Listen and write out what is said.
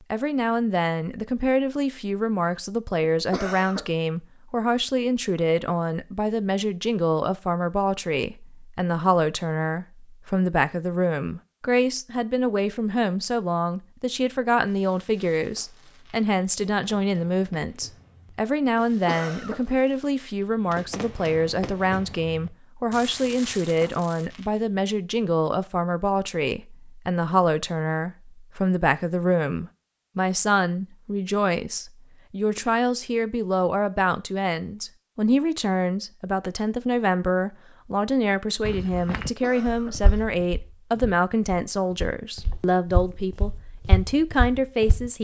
Every now and then, the comparatively few remarks of the players at the round game were harshly intruded on by the measured jingle of Farmer Bawtry and the hollow turner from the back of the room. Grace had been away from home so long that she had forgotten the old figures, and hence did not join in the movement. Every now and then, the comparatively few remarks of the players at the round game were harshly intruded on by the measured jingle of Farmer Bawtry and the hollow turner from the back of the room. "My son, rejoice. Your trials here below are about to end." When he returned, about the 10th of November, Laudonnière persuaded him to carry home 7 or 8 of the malcontent soldiers. "Loved old people, and 2 kinder faces